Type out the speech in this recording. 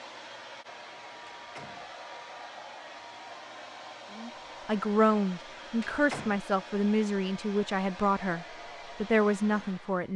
I groaned and cursed myself for the misery into which I had brought her, but there was nothing for it